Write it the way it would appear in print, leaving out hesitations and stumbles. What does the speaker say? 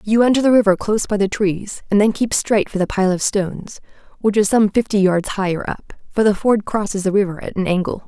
You enter the river close by the trees, and then keep straight for the pile of stones, which is some 50 yards higher up, for the ford crosses the river at an angle.